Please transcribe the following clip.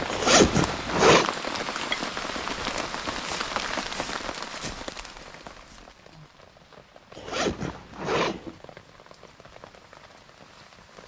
(no speech)